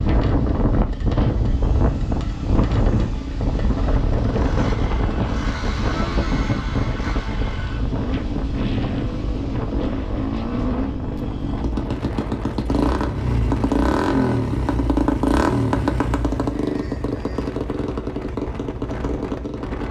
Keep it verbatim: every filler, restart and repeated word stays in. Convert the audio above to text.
(no speech)